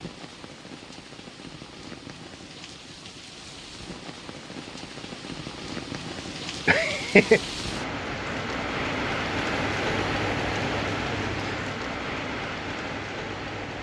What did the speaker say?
(no speech)